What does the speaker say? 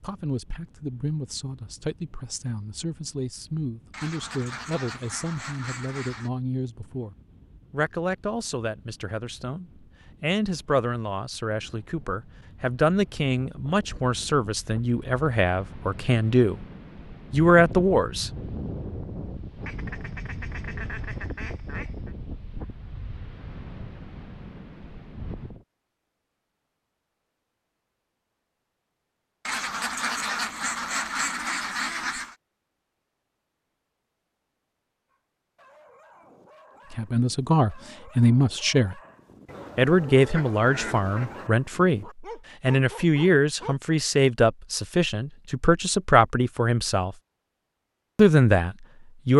coffin was packed to the brim with sawdust, tightly pressed down. The surface lay smooth, understood, leveled, as some hand had leveled it long years before. Recollect also that Mr. Heatherstone and his brother-in-law, Sir Ashley Cooper, have done the king much more service than you ever have or can do. You were at the wars. Cap and the cigar, and they must share it. Edward gave him a large farm, rent-free, and in a few years Humphrey saved up sufficient to purchase a property for himself. Other than that, you